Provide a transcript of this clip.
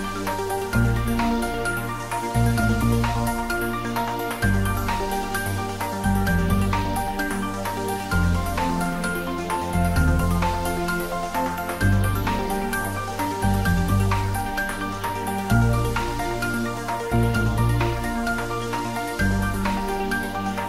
(no speech)